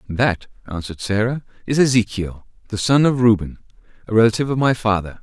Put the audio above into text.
"That," answered Sarah, "is Ezekiel, the son of Reuben, a relative of my father.